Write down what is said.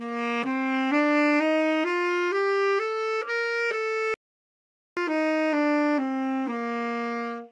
(no speech)